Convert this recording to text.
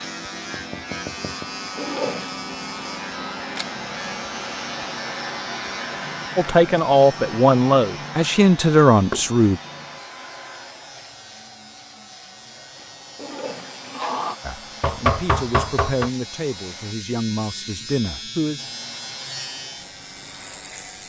All taken off at one load. Jeg kjente det rannsrud. Peter was preparing the table for his young master's dinner, who is